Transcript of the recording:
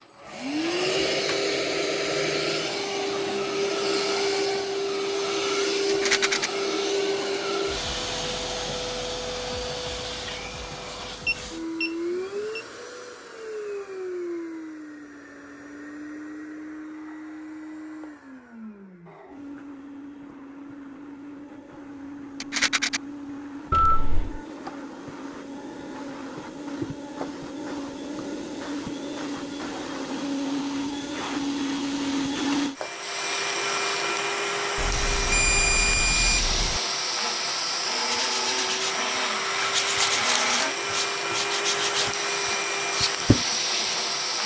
(no speech)